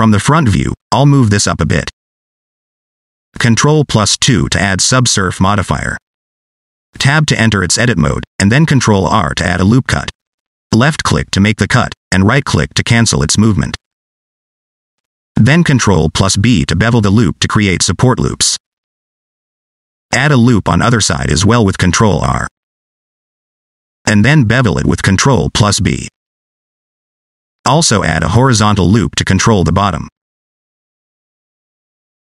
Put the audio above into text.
From the front view, I'll move this up a bit. Ctrl+2 to add subsurf modifier. Tab to enter its edit mode, and then Ctrl+R to add a loop cut. Left-click to make the cut, and right-click to cancel its movement. Then Ctrl+B to bevel the loop to create support loops. Add a loop on other side as well with Ctrl+R. And then bevel it with Ctrl+B. Also add a horizontal loop to control the bottom.